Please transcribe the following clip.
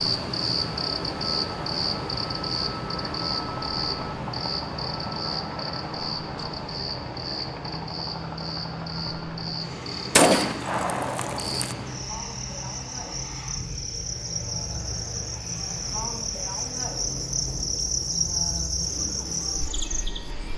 (no speech)